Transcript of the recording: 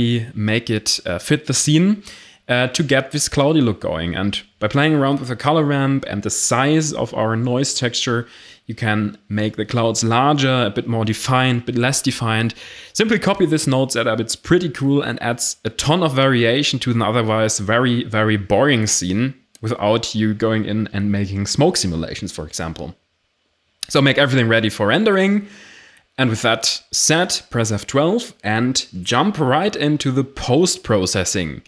make it fit the scene to get this cloudy look going. And by playing around with the color ramp and the size of our noise texture, you can make the clouds larger, a bit more defined, a bit less defined. Simply copy this node setup. It's pretty cool and adds a ton of variation to an otherwise very, very boring scene without you going in and making smoke simulations, for example. So make everything ready for rendering. And with that said, press F12 and jump right into the post-processing.